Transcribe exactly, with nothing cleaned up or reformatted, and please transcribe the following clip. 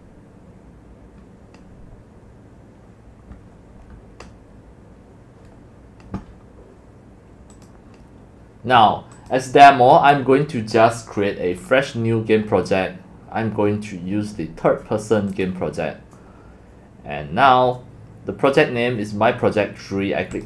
Now, as demo, I'm going to just create a fresh new game project. I'm going to use the third person game project. And now, the project name is My Project three. I click